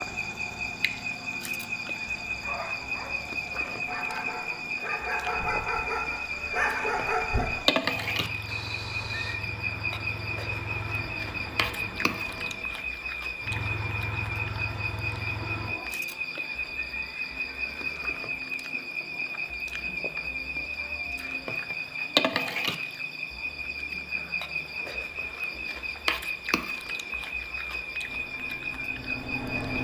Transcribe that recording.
(no speech)